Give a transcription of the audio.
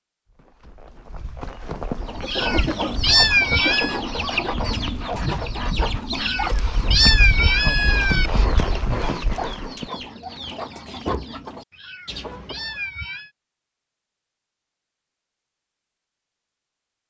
(no speech)